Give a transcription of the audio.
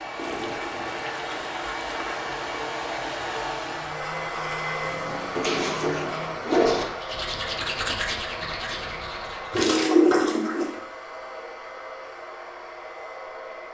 (no speech)